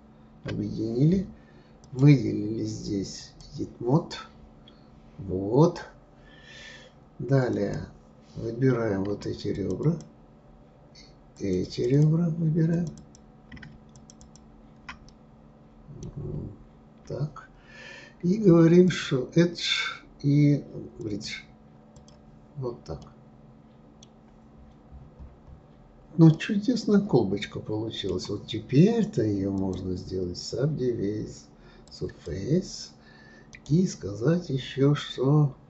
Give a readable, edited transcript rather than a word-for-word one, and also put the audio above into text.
объединили, выделили здесь edit mode. Вот. Далее выбираем вот эти ребра. Эти ребра выбираем. Так. И говорим, что Edge и Bridge. Вот так. Ну, чудесная колбочка получилась. Вот теперь-то ее можно сделать Subdivision Surface. И сказать еще, что